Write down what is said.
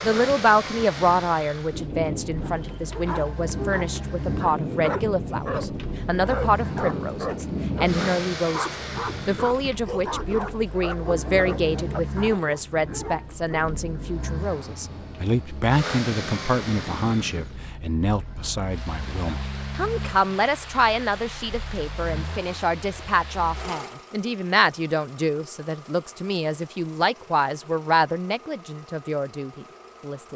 The little balcony of wrought iron which advanced in front of this window was furnished with a pot of red gilliflowers, another pot of primroses, and an early rose tree, the foliage of which, beautifully green, was variegated with numerous red specks announcing future roses. I leaped back into the compartment of the Han ship and knelt beside my Wilma. Come, let us try another sheet of paper and finish our dispatch offhand. And even that you don't do, so that it looks to me as if you likewise were rather negligent of your duty, listless